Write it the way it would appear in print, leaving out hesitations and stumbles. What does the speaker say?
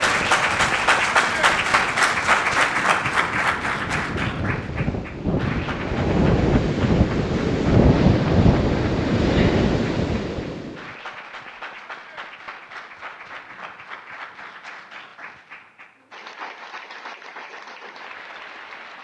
(no speech)